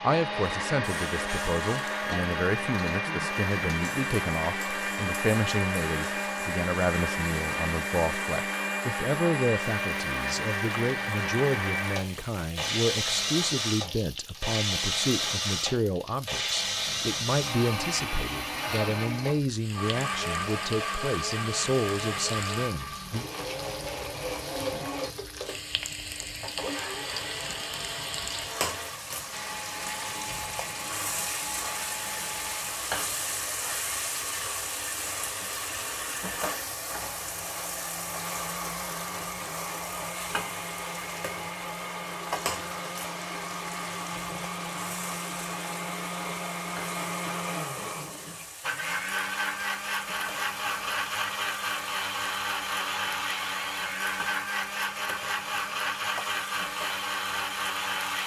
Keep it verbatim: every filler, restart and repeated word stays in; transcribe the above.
I of course assented to this proposal, and in a very few minutes the skin had been neatly taken off, and the famishing natives began a ravenous meal on the raw flesh. If ever the faculties of the great majority of mankind were exclusively bent upon the pursuit of material objects, it might be anticipated that an amazing reaction would take place in the souls of some men.